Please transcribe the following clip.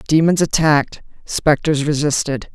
Demons attacked. Spectres resisted.